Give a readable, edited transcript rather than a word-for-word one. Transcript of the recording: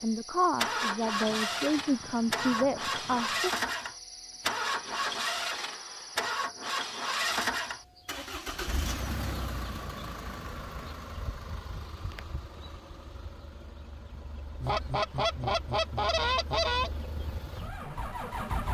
And the cause is that those things who come to this are sick.